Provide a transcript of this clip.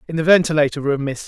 In the ventilator room, Miss,